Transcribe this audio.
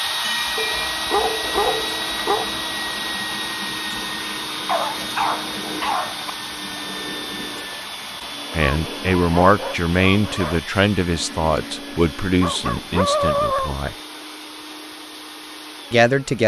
And a remark germane to the trend of his thoughts would produce an instant reply. Gathered together